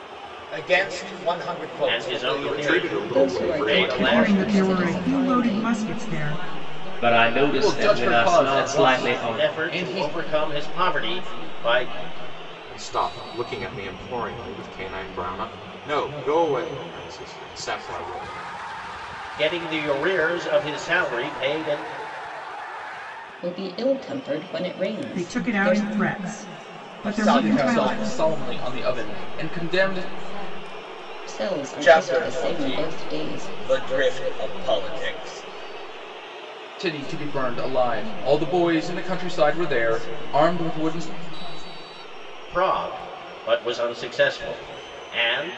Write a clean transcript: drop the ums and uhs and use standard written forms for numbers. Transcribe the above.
Against 100 votes. And his uncle treated him reporting that there were a few loaded muskets there. But I noticed that when I smelled slightly on effort to overcome his poverty by... Stop looking at me imploringly with canine Browner. No, go away, Francis. Sapphire Road. Getting the arrears of his salary paid and... will be ill-tempered when it rains. They took it out in threats. But their mercantile solemnly on the oven and condemned... Cells are just the same in both days. The drift of politics. Tinny to be burned alive. All the boys in the countryside were there, armed with wooden... Prague, but was unsuccessful. And...